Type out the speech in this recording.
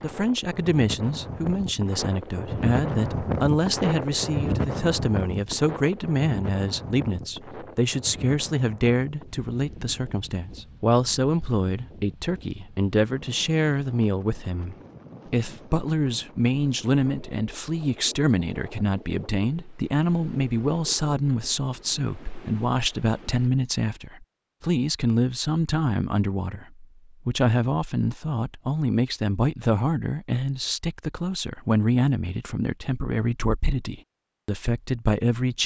The French academicians who mention this anecdote add, that unless they had received the testimony of so great a man as Leibnitz, they should scarcely have dared to relate the circumstance. While so employed, a turkey endeavoured to share the meal with him. If Butler's mange liniment and flea exterminator cannot be obtained, the animal may be well sodden with soft soap, and washed about 10 minutes after. Fleas can live some time under water, which I have often thought only makes them bite the harder and stick the closer when reanimated from their temporary torpidity, affected by every